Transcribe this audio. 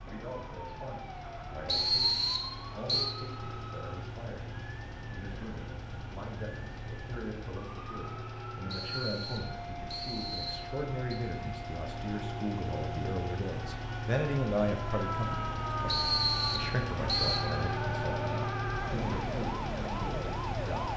3 all correspondence by annotation. All the statements that are inspired in this room line reference to a period, political period, in the mature Antoine, he conceived an extraordinary bitterness to the austere schoolgirl of the earlier days. Vanity and I have parted company in these parts. I shrink from myself when I look at myself now, feeling repulsion at my poor old self.